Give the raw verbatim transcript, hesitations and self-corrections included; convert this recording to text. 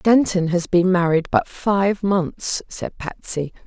Denton has been married but five months, said Patsy.